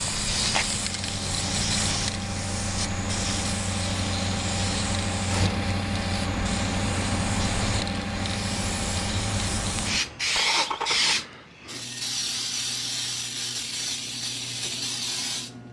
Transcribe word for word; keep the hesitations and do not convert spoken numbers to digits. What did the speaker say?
(no speech)